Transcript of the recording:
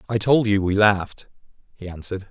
"I told you we laughed," he answered.